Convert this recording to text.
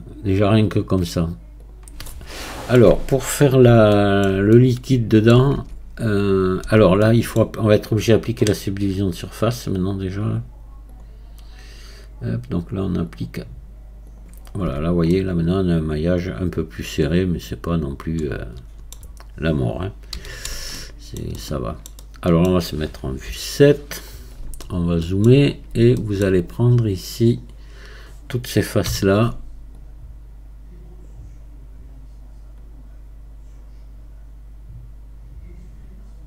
Déjà rien que comme ça. Alors, pour faire le liquide dedans, alors là, on va être obligé d'appliquer la subdivision de surface maintenant déjà. Hop, donc là, on applique. Voilà, là, vous voyez, là maintenant, on a un maillage un peu plus serré, mais c'est pas non plus la mort. Hein. Ça va. Alors, on va se mettre en vue 7. On va zoomer et vous allez prendre ici toutes ces faces là.